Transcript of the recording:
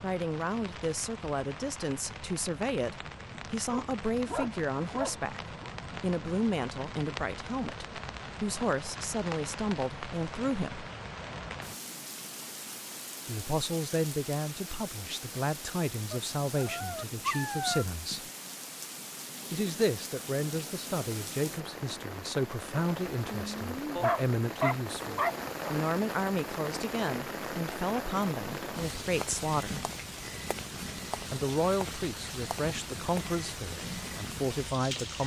Riding round this circle at a distance to survey it, he saw a brave figure on horseback, in a blue mantle and a bright helmet, whose horse suddenly stumbled and threw him. The apostles then began to publish the glad tidings of salvation to the chief of sinners. It is this that renders the study of Jacob's history so profoundly interesting and eminently useful. The Norman army closed again and fell upon them with great slaughter. And the royal priests refreshed the conqueror's spirit and fortified the